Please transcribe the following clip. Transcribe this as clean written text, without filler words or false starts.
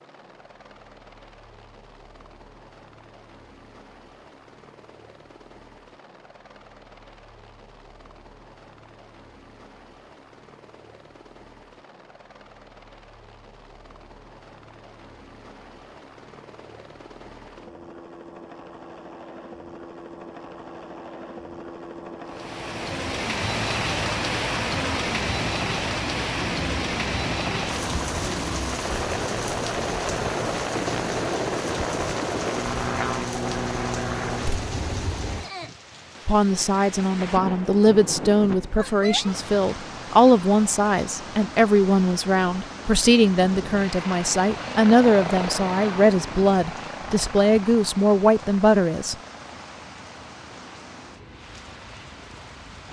Upon the sides and on the bottom, the livid stone with perforations filled, all of one size, and every one was round. Proceeding then the current of my sight, another of them saw I, red as blood, display a goose more white than butter is.